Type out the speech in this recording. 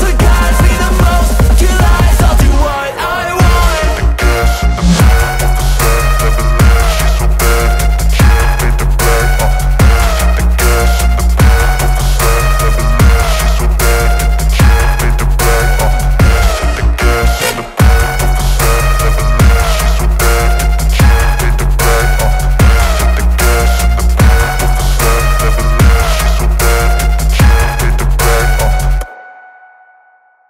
The guys with the most cool eyes, I'll do what I want. The gas in the back of the sun, never left. She's so bad, hit the chair, made the black. The gas in the back of the sun, never left. She's so bad, hit the chair, made the black. The gas in the back of the sun, never left. She's so bad, hit the chair, made the black. The gas in the back of the sun, never left. She's so bad, hit the chair, made the black.